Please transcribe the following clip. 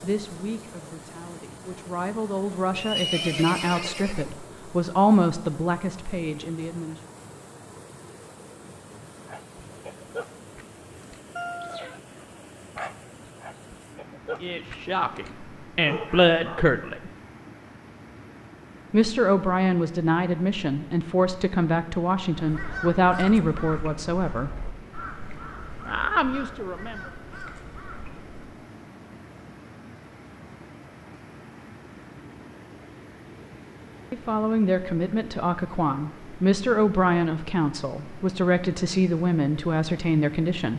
This week of brutality, which rivaled old Russia if it did not outstrip it, was almost the blackest page in the administration. It's shocking and blood-curdling. Mr. O'Brien was denied admission and forced to come back to Washington without any report whatsoever. I'm used to remembering. Following their commitment to Occoquan, Mr. O'Brien of Council was directed to see the women to ascertain their condition.